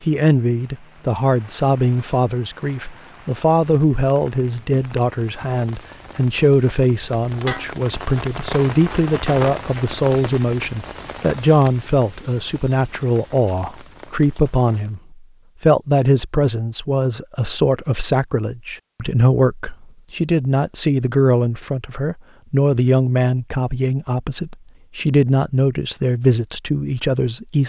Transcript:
He envied the hard-sobbing father's grief, the father who held his dead daughter's hand and showed a face on which was printed so deeply the terror of the soul's emotion that John felt a supernatural awe creep upon him, felt that his presence was a sort of sacrilege in her work. She did not see the girl in front of her, nor the young man copying opposite. She did not notice their visits to each other's easel.